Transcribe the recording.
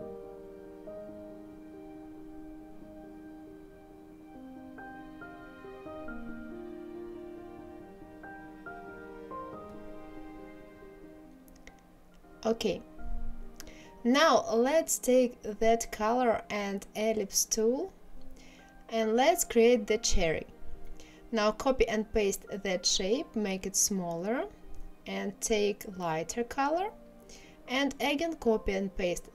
Okay, now let's take that color and ellipse tool and let's create the cherry. Now copy and paste that shape, make it smaller and take lighter color, and again copy and paste